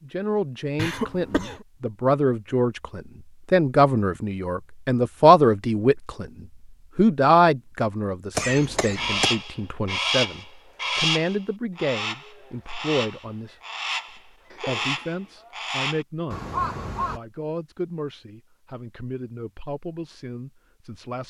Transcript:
General James Clinton, the brother of George Clinton, then governor of New York, and the father of DeWitt Clinton, who died governor of the same state in 1827, commanded the brigade employed on this. Of defense, I make none. By God's good mercy, having committed no palpable sin since last